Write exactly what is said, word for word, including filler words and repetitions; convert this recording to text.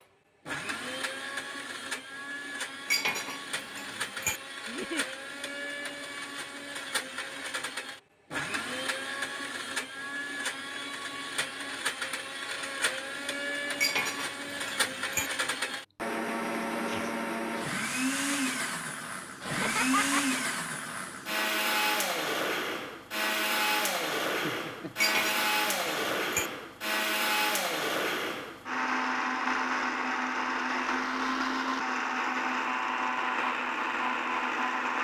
(no speech)